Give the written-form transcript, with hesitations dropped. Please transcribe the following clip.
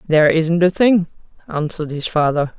"There isn't a thing," answered his father.